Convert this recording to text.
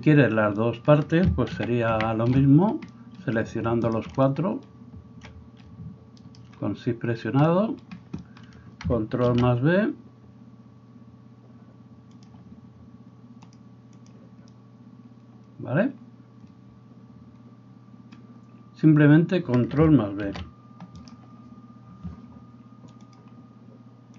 quieres las dos partes, pues sería lo mismo, seleccionando los 4 con Shift presionado, Control más B, ¿vale? Simplemente Control más B.